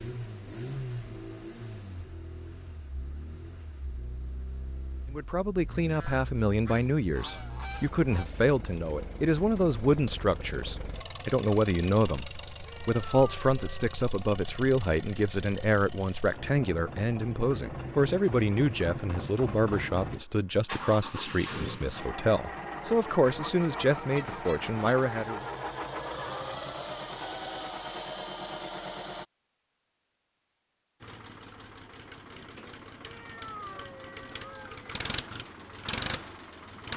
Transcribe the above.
It would probably clean up 500,000 by New Year's. You couldn't have failed to know it. It is one of those wooden structures. I don't know whether you know them. With a false front that sticks up above its real height and gives it an air at once rectangular and imposing. Of course, everybody knew Jeff and his little barber shop that stood just across the street from Smith's Hotel. So of course, as soon as Jeff made the fortune, Myra had her...